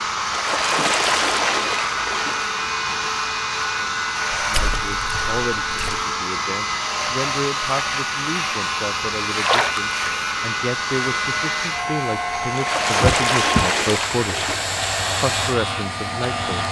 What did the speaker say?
Already sufficiently advanced to render it possible to lose oneself at a little distance, and yet there was sufficient daylight to permit the recognition at close quarters. Phosphorescence of nightfall